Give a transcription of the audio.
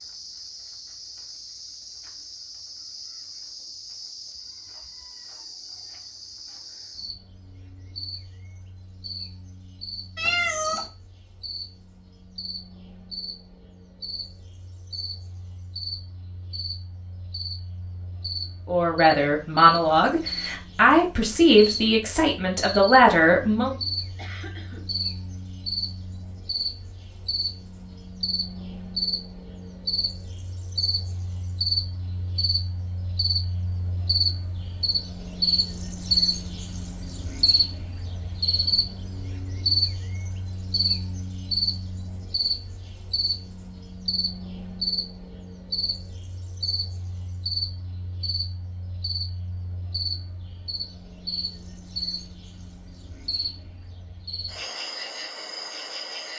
Or rather, monologue, I perceived the excitement of the latter